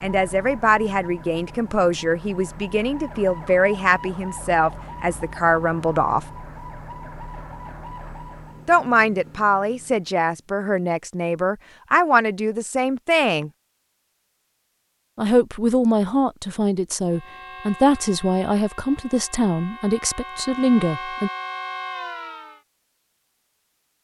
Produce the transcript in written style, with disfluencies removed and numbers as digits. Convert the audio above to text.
and as everybody had regained composure, he was beginning to feel very happy himself as the car rumbled off. "Don't mind it, Polly," said Jasper, her next neighbor. "I want to do the same thing." "I hope with all my heart to find it so, and that is why I have come to this town and expect to linger